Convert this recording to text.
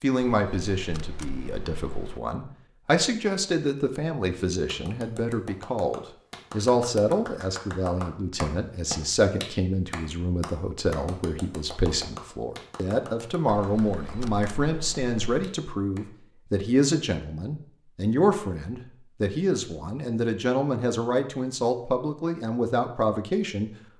Feeling my position to be a difficult one, I suggested that the family physician had better be called. "Is all settled?" asked the valiant lieutenant as his second came into his room at the hotel where he was pacing the floor. "That of tomorrow morning, my friend stands ready to prove that he is a gentleman, and your friend that he is one, and that a gentleman has a right to insult publicly and without provocation